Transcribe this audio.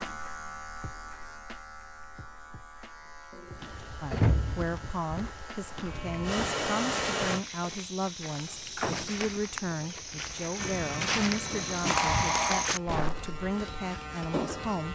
Whereupon his companions promised to bring out his loved ones if he would return with Joe Varro, whom Mr. John Paul had sent along to bring the pack animals home,